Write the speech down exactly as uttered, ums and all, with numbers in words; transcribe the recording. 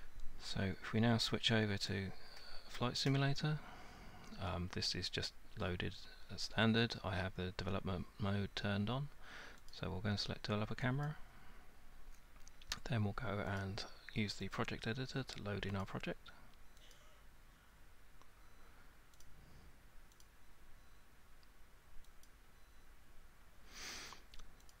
So if we now switch over to Flight Simulator, um, this is just loaded as standard. I have the development mode turned on, so we'll go and select developer camera. Then we'll go and use the project editor to load in our project.